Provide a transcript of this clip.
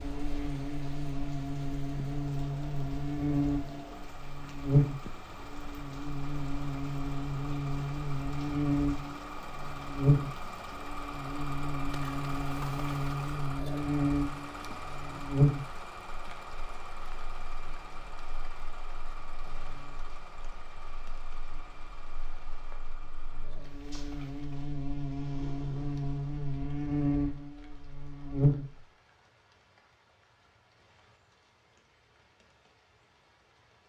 (no speech)